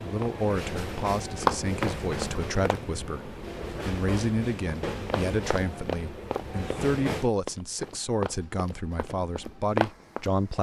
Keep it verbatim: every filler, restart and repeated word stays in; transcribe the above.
The little orator paused as he sank his voice to a tragic whisper. Then raising it again, he added triumphantly, "And thirty bullets and six swords had gone through my father's body." John